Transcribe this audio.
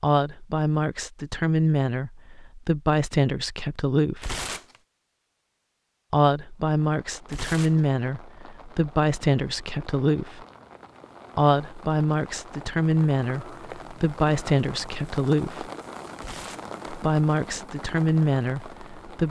Awed by Mark's determined manner, the bystanders kept aloof. Awed by Mark's determined manner, the bystanders kept aloof. Awed by Mark's determined manner, the bystanders kept aloof. By Mark's determined manner,